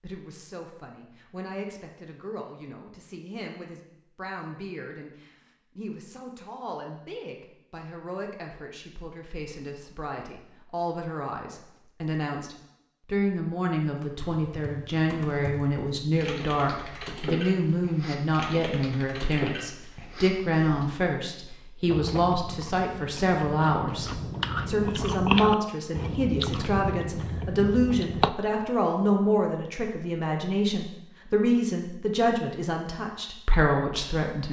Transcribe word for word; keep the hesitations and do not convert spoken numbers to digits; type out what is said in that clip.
But it was so funny, when I expected a girl, you know, to see him with his brown beard, and he was so tall and big." By heroic effort she pulled her face into sobriety, all but her eyes, and announced: "During the morning of the twenty-third of January, when it was nearly dark, the new moon had not yet made her appearance, Dick ran on first. He was lost to sight for several hours." "Sir, this is a monstrous and hideous extravagance, a delusion, but after all no more than a trick of the imagination. The reason, the judgment, is untouched," Parrowitch threatened him.